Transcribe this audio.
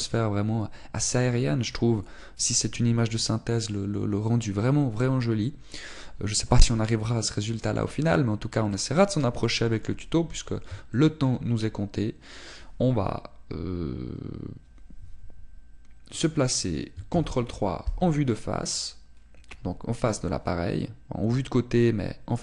sphère vraiment assez aérienne, je trouve. Si c'est une image de synthèse, le rendu vraiment joli. Je ne sais pas si on arrivera à ce résultat là au final, mais en tout cas on essaiera de s'en approcher avec le tuto puisque le temps nous est compté. On va se placer CTRL 3 en vue de face, donc en face de l'appareil, en vue de côté mais en